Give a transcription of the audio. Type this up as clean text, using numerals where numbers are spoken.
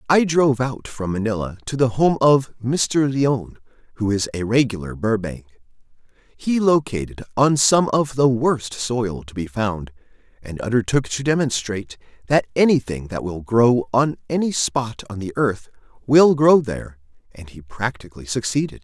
I drove out from Manila to the home of Mr. Leon, who is a regular Burbank. He located on some of the worst soil to be found and undertook to demonstrate that anything that will grow on any spot on the earth will grow there, and he practically succeeded.